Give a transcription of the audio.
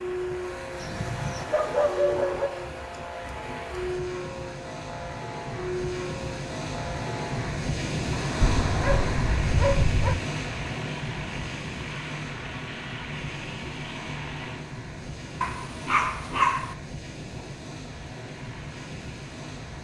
(no speech)